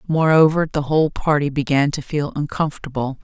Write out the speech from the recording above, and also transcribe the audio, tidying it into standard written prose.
Moreover, the whole party began to feel uncomfortable,